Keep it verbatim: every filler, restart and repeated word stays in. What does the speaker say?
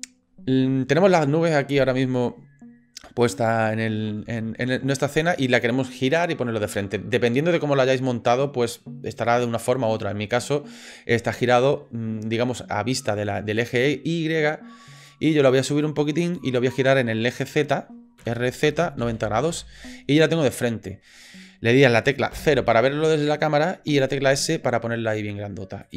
Tenemos las nubes aquí ahora mismo puesta en, el, en, en nuestra escena y la queremos girar y ponerlo de frente. Dependiendo de cómo lo hayáis montado, pues estará de una forma u otra. En mi caso está girado, digamos, a vista de la, del eje Y, y yo lo voy a subir un poquitín y lo voy a girar en el eje Z, R Z, noventa grados, y ya la tengo de frente. Le di a la tecla cero para verlo desde la cámara y la tecla S para ponerla ahí bien grandota.